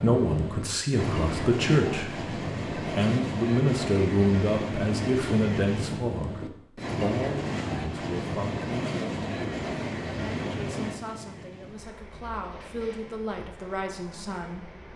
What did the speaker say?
No one could see across the church, and the minister loomed up as if in a dense fog. All hands were fountains. Jason saw something that was like a cloud filled with the light of the rising sun.